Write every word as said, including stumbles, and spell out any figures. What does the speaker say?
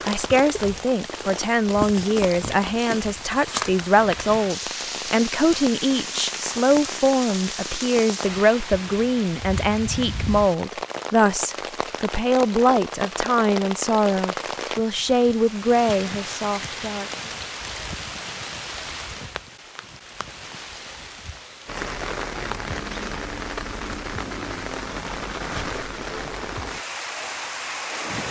I scarcely think for ten long years a hand has touched these relics old, and coating each, slow-formed, appears the growth of green and antique mold. Thus, the pale blight of time and sorrow will shade with grey her soft dark.